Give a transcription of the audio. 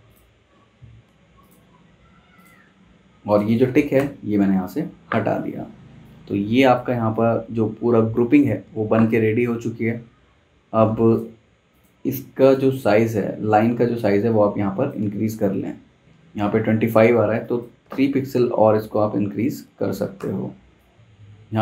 और ये जो टिक है ये मैंने यहाँ से हटा दिया। तो ये आपका यहाँ पर जो पूरा ग्रुपिंग है वो बन के रेडी हो चुकी है। अब इसका जो साइज़ है, लाइन का जो साइज़ है वो आप यहाँ पर इंक्रीज़ कर लें। यहाँ पे 25 आ रहा है तो 3 पिक्सल और इसको आप इंक्रीज़ कर सकते हो।